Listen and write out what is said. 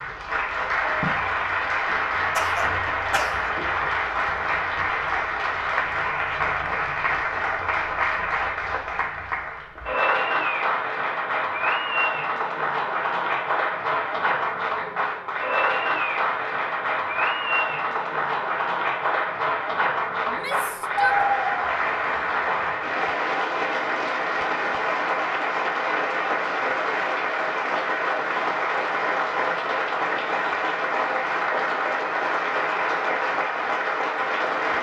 (no speech)